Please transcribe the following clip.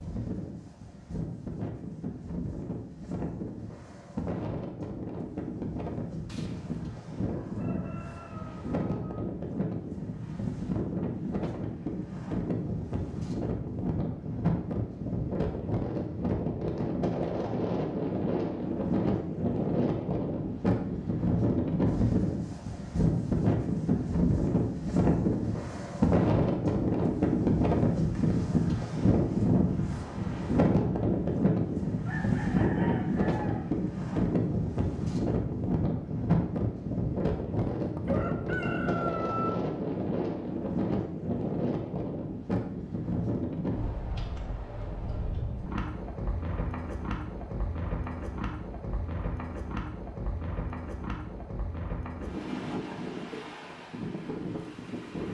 (no speech)